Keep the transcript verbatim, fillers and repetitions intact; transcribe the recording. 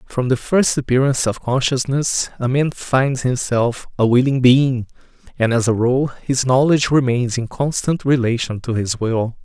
From the first appearance of consciousness, a man finds himself a willing being, and as a rule, his knowledge remains in constant relation to his will.